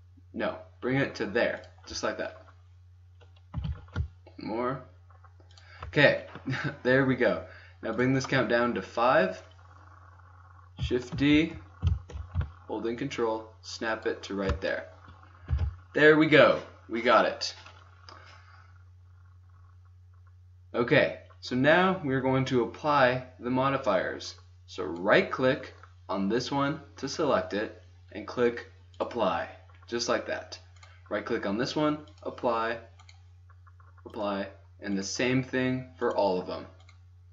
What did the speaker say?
No, bring it to there, just like that. More. Okay, there we go. Now bring this count down to 5. Shift D, holding control, snap it to right there. There we go. We got it. Okay, so now we're going to apply the modifiers. So right click on this one to select it and click apply, just like that. Right click on this one, apply, apply, and the same thing for all of them.